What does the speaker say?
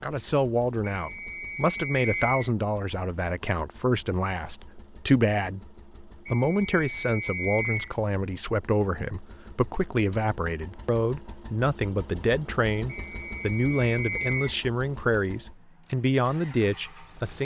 Gotta sell Waldron out. Must have made $1,000 out of that account, first and last. Too bad. A momentary sense of Waldron's calamity swept over him, but quickly evaporated. Road, nothing but the dead train, the new land of endless shimmering prairies, and beyond the ditch, a